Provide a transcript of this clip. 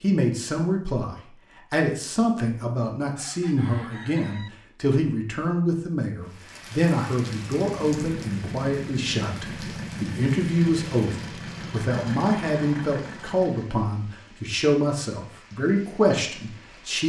he made some reply, added something about not seeing her again till he returned with the mayor. Then I heard the door open and quietly shut. The interview was over, without my having felt called upon to show myself. Very question